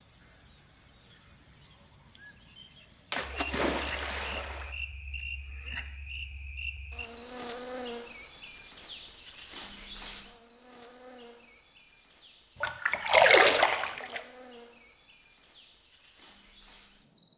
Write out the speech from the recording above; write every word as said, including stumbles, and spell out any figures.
(no speech)